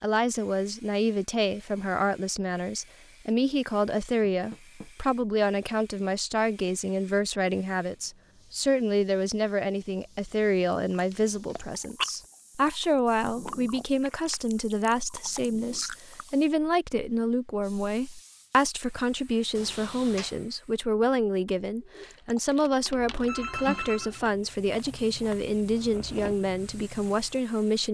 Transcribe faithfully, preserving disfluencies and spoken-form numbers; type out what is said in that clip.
Eliza was naivete from her artless manners, and me he called Etheria, probably on account of my star-gazing and verse-writing habits. Certainly there was never anything ethereal in my visible presence. After a while, we became accustomed to the vast sameness, and even liked it in a lukewarm way. Asked for contributions for home missions, which were willingly given, and some of us were appointed collectors of funds for the education of indigent young men to become Western home missionaries.